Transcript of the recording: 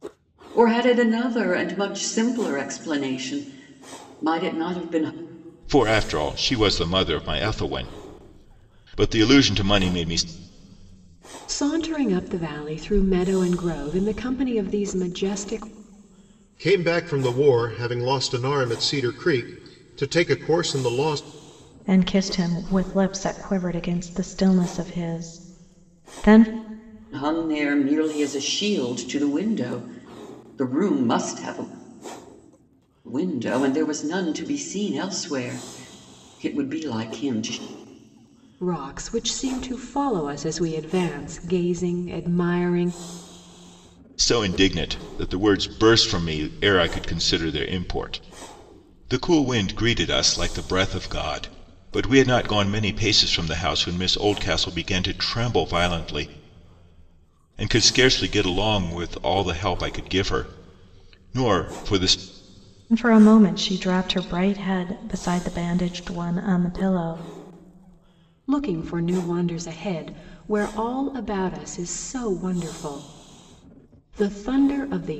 Or had it another and much simpler explanation? Might it not have been... For, after all, she was the mother of my Ethelwyn. But the allusion to money made me... Sauntering up the valley through meadow and grove in the company of these majestic... Came back from the war, having lost an arm at Cedar Creek, to take a course in the lost... And kissed him with lips that quivered against the stillness of his. Then... Hung there merely as a shield to the window. The room must have a window, and there was none to be seen elsewhere. It would be like him to... Rocks which seemed to follow us as we advance, gazing, admiring... So indignant that the words burst from me ere I could consider their import. The cool wind greeted us like the breath of God, but we had not gone many paces from the house when Miss Oldcastle began to tremble violently, and could scarcely get along with all the help I could give her, nor for this... And for a moment she dropped her bright head beside the bandaged one on the pillow. Looking for new wonders ahead, where all about us is so wonderful. The thunder of the